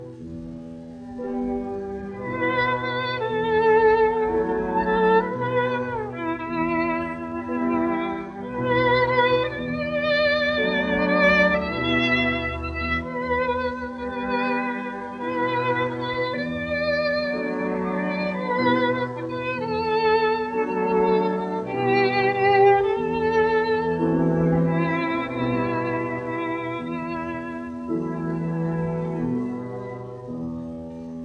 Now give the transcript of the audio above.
(no speech)